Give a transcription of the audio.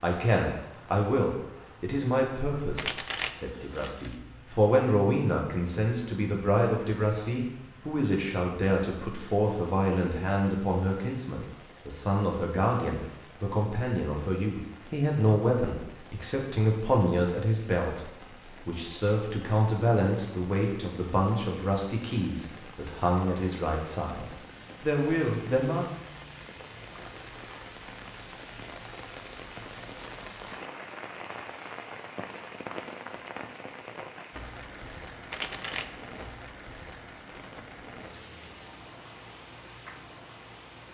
"I can, I will. It is my purpose," said De Bracy; "for when Rowena consents to be the bride of De Bracy, who is it shall dare to put forth a violent hand upon her kinsman, the son of her guardian, the companion of her youth? He had no weapon, excepting a poniard at his belt, which served to counterbalance the weight of the bunch of rusty keys that hung at his right side." "There must—"